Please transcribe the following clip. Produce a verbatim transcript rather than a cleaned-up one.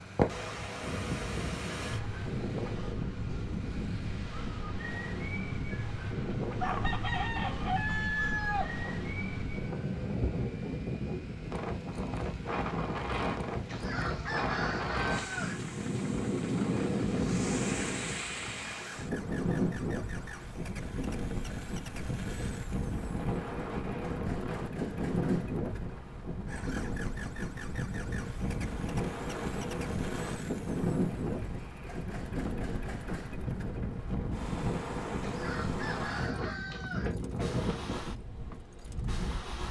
(no speech)